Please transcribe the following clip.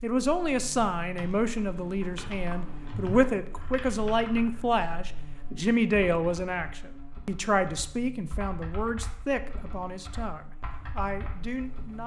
It was only a sign, a motion of the leader's hand, but with it, quick as a lightning flash, Jimmie Dale was in action. He tried to speak and found the words thick upon his tongue. I do not